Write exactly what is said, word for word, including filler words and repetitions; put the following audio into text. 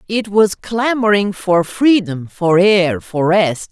It was clamoring for freedom, for air, for rest.